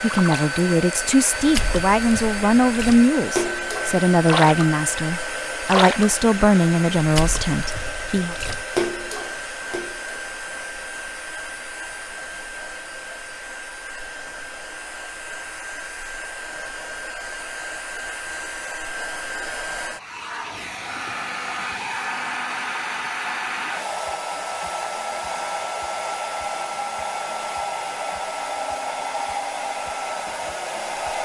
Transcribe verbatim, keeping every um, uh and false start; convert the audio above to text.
"We can never do it. It's too steep. The wagons will run over the mules," said another wagon master. A light was still burning in the general's tent. He